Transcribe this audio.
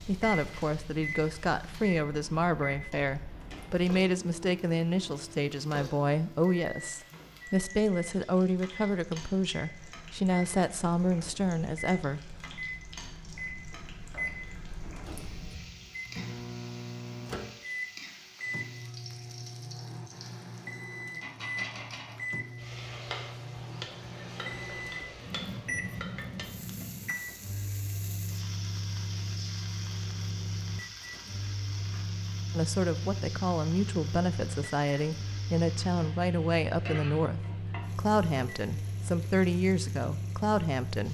He thought, of course, that he'd go scot-free over this Marbury affair, but he made his mistake in the initial stages, my boy. Oh, yes. Miss Bayliss had already recovered her composure. She now sat somber and stern as ever. A sort of what they call a mutual benefit society in a town right away up in the north. Cloudhampton. Some 30 years ago. Cloudhampton.